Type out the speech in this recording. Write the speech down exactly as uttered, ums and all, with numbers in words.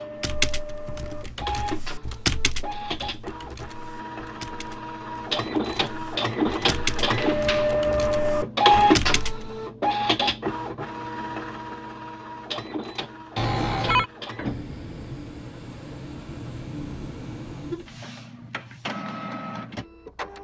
(no speech)